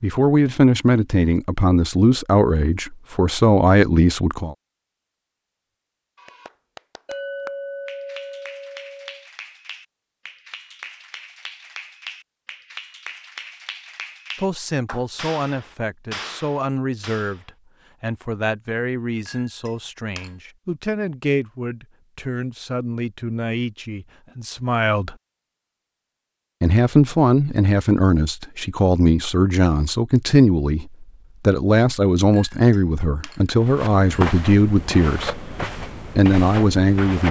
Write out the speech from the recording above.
before we had finished meditating upon this loose outrage, for so I at least would call it. So simple, so unaffected, so unreserved, and for that very reason so strange. Lieutenant Gatewood turned suddenly to Naiche and smiled. And half in fun and half in earnest, she called me Sir John so continually that at last I was almost angry with her, until her eyes were bedewed with tears. And then I was angry with